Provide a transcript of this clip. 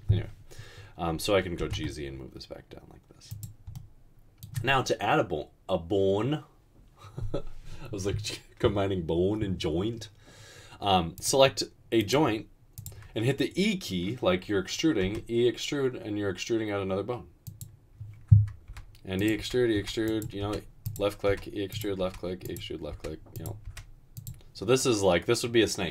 Anyway, so I can go GZ and move this back down like this. Now to add a bone, I was like combining bone and joint. Select a joint and hit the E key like you're extruding, E extrude, and you're extruding out another bone. And E extrude, you know, left click, E extrude, left click, E extrude, left click, you know. So this is like, this would be a snake.